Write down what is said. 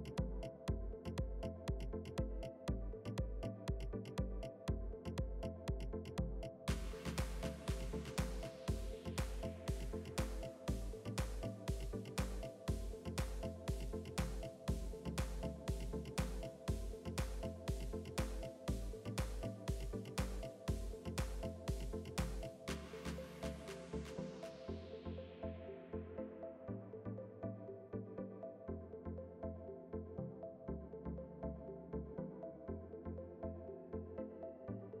(no speech)